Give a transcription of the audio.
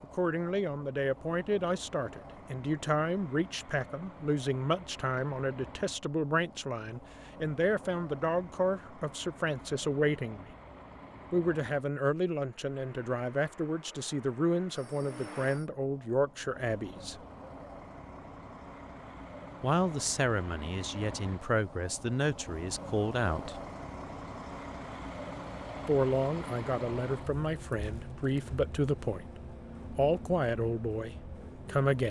Accordingly, on the day appointed, I started. In due time, reached Peckham, losing much time on a detestable branch line, and there found the dog cart of Sir Francis awaiting me. We were to have an early luncheon and to drive afterwards to see the ruins of one of the grand old Yorkshire abbeys. While the ceremony is yet in progress, the notary is called out. Before long, I got a letter from my friend, brief but to the point. All quiet, old boy. Come again.